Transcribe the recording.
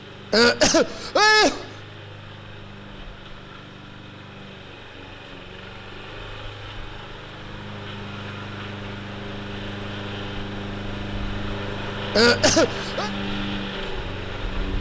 (no speech)